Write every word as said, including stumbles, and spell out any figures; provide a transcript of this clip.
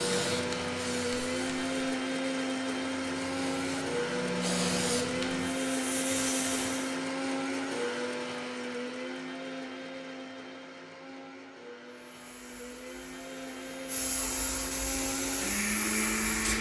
(no speech)